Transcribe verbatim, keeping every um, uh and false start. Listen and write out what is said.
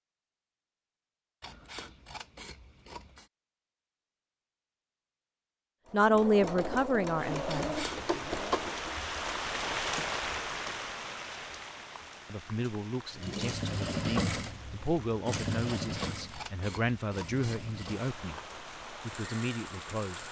Not only of recovering our empire, of formidable looks and gestures with the demon, the poor girl offered no resistance, and her grandfather drew her into the opening, which was immediately closed.